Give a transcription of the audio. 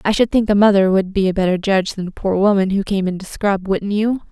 I should think a mother would be a better judge than the poor woman who came in to scrub, wouldn't you?